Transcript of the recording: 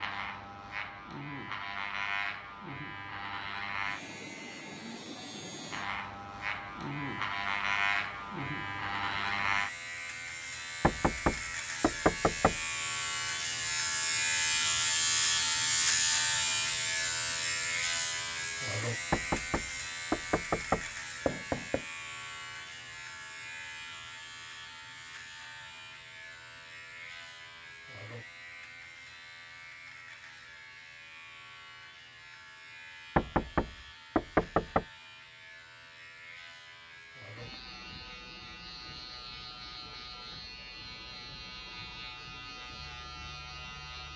Mhm. Mhm. Mhm. Mhm.